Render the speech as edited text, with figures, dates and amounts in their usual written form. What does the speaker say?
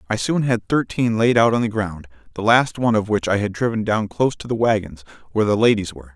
I soon had 13 laid out on the ground, the last one of which I had driven down close to the wagons where the ladies were.